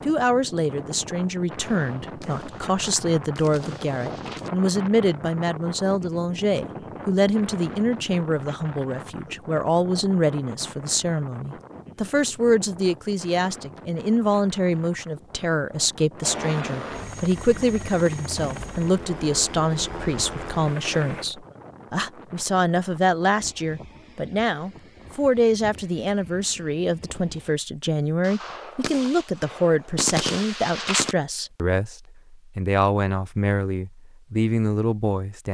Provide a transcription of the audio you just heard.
2 hours later, the stranger returned, knocked cautiously at the door of the garret, and was admitted by Mademoiselle de Langeais, who led him to the inner chamber of the humble refuge, where all was in readiness for the ceremony. The first words of the ecclesiastic, an involuntary motion of terror, escaped the stranger, but he quickly recovered himself and looked at the astonished priest with calm assurance. We saw enough of that last year, but now, 4 days after the anniversary of the 21st of January, we can look at the horrid procession without distress. The rest, and they all went off merrily, leaving the little boy standing